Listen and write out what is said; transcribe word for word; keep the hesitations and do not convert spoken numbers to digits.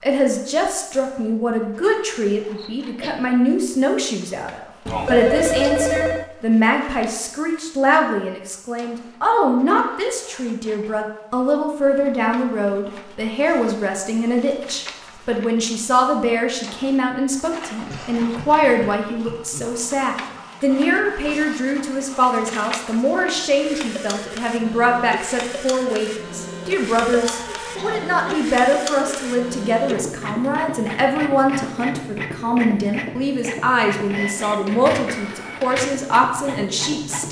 It has just struck me what a good tree it would be to cut my new snowshoes out of. But at this answer, the magpie screeched loudly and exclaimed, "Oh, not this tree, dear brother." A little further down the road, the hare was resting in a ditch. But when she saw the bear, she came out and spoke to him, and inquired why he looked so sad. The nearer Peter drew to his father's house, the more ashamed he felt at having brought back such poor wages. "Dear brothers, would it not be better for us to live together as comrades, and everyone to hunt for the common dinner?" Leave his eyes when he saw the multitudes of horses, oxen, and sheep